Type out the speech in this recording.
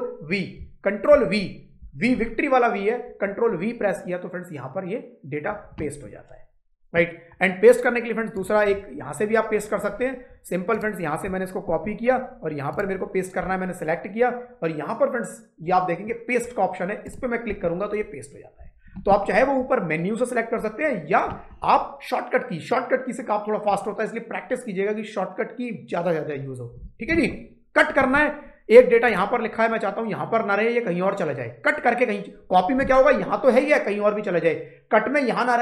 Control we victory वाला we है, control we press किया तो फ्रेंड्स यहां पर ये डेटा पेस्ट हो जाता है, राइट। एंड पेस्ट करने के लिए फ्रेंड्स दूसरा एक यहां से भी आप पेस्ट कर सकते हैं। सिंपल फ्रेंड्स यहां से मैंने इसको कॉपी किया और यहां पर मेरे को पेस्ट करना है, मैंने सेलेक्ट किया और यहां पर फ्रेंड्स ये आप देखेंगे पेस्ट का ऑप्शन है, इस पर मैं क्लिक करूंगा तो ये पेस्ट हो जाता है। तो आप चाहे वो ऊपर मेन्यू से सेलेक्ट कर सकते हैं या आप शॉर्टकट की से काम थोड़ा फास्ट होता है, इसलिए प्रैक्टिस कीजिएगा कि शॉर्टकट की ज्यादा यूज हो, ठीक है जी। कट करना है, एक डेटा यहां पर लिखा है, मैं चाहता हूं यहां पर ना रहे, ये कहीं और चला जाए, कट करके कहीं कॉपी में क्या होगा, यहां तो है ही है, कहीं और भी चला जाए, कट में यहां ना